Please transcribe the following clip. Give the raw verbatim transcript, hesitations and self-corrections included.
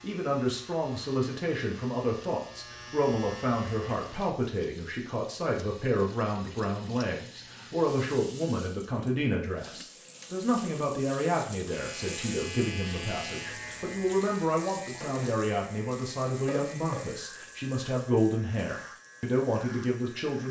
Even under strong solicitation from other thoughts, Romola found her heart palpitating if she caught sight of a pair of round brown legs, or of a short woman in the contadina dress. "There's nothing about the Ariadne there," said Tito, giving him the passage. "But you will remember I want to crown the Ariadne by the side of the young Bacchus. She must have golden hair." Tito wanted to give the children